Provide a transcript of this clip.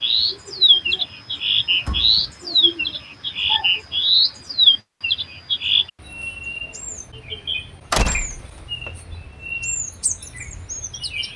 (no speech)